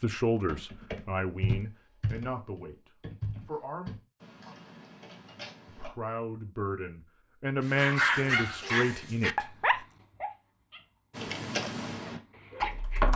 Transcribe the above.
the shoulders, I ween, and not the weight. For our proud burden, and a man standeth straight in it.